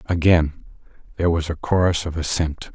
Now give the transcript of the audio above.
Again, there was a chorus of assent.